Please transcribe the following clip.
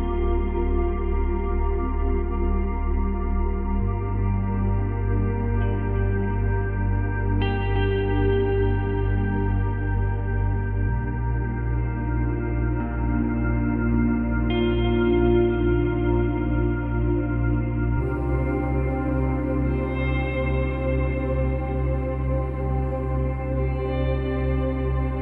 (no speech)